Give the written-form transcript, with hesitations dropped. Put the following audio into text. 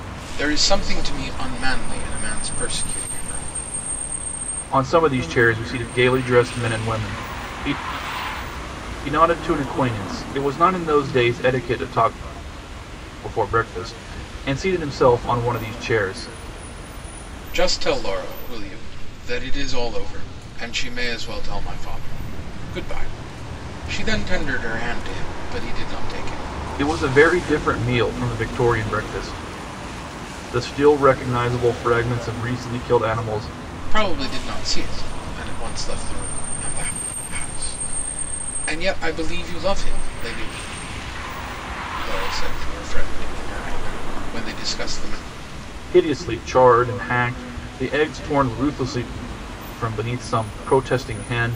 There is something to me unmanly in a man's persecuting her. On some of these chairs we seated gaily dressed men and women. He nodded to an acquaintance. It was not in those days etiquette to talk before breakfast, and seated himself on one of these chairs. Just tell Laura, will you, that it is all over, and she may as well tell my father. Goodbye. She then tendered her hand to him, but he did not take it. It was a very different meal from the Victorian breakfast. The still recognizable fragments of recently killed animals probably did not see it, and at once left the room and the house. And yet I believe you love him, Lady Laura said to her friend in her anger, when they discussed the matter. Hideously charred and hacked, the eggs torn ruthlessly from beneath some protesting hen,